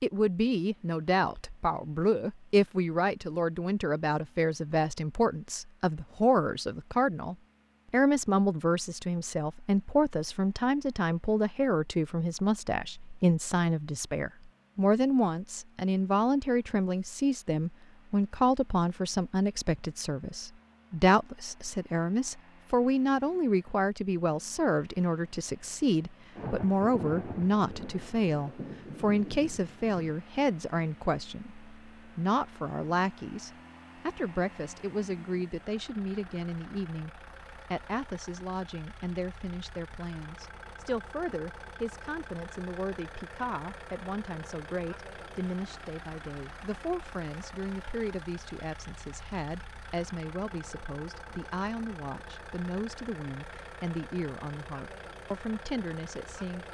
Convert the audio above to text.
It would be, no doubt, parbleu, if we write to Lord de Winter about affairs of vast importance, of the horrors of the cardinal. Aramis mumbled verses to himself, and Porthos from time to time pulled a hair or two from his mustache, in sign of despair. More than once, an involuntary trembling seized them when called upon for some unexpected service. "Doubtless," said Aramis, "for we not only require to be well served in order to succeed, but moreover not to fail, for in case of failure heads are in question, not for our lackeys." After breakfast it was agreed that they should meet again in the evening at Athos's lodging, and there finish their plans. Still further, his confidence in the worthy Picard, at one time so great, diminished day by day. The four friends, during the period of these two absences, had, as may well be supposed, the eye on the watch, the nose to the wind, and the ear on the harp, or from tenderness at seeing